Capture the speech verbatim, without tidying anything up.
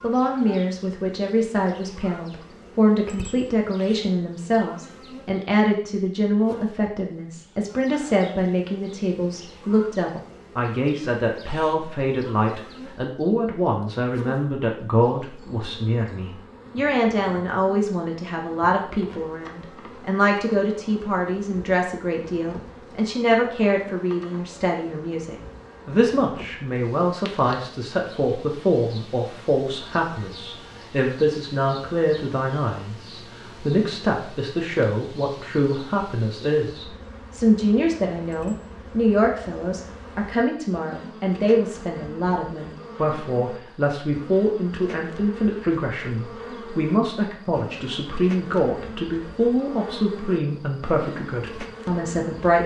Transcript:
The long mirrors with which every side was paneled formed a complete decoration in themselves and added to the general effectiveness, as Brenda said, by making the tables look double. I gazed at that pale faded light, and all at once I remembered that God was near me. Your Aunt Ellen always wanted to have a lot of people around, and liked to go to tea parties and dress a great deal, and she never cared for reading or study or music. This much may well suffice to set forth the form of false happiness. If this is now clear to thine eyes, the next step is to show what true happiness is. Some juniors that I know, New York fellows, are coming tomorrow, and they will spend a lot of money. Wherefore, lest we fall into an infinite regression, we must acknowledge the supreme God to be full of supreme and perfect good. Promise of a bright